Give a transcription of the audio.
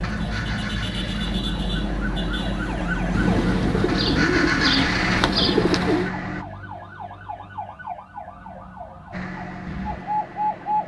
(no speech)